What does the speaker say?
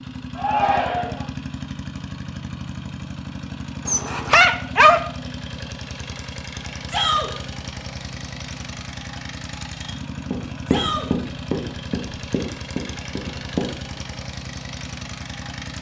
(no speech)